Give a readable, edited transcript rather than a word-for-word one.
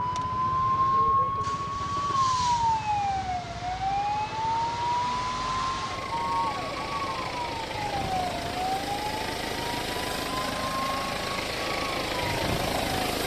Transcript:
(no speech)